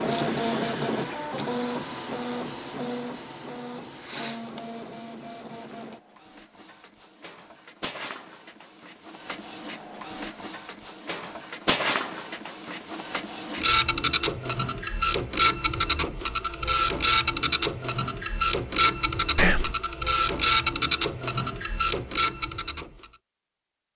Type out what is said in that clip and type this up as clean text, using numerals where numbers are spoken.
(no speech)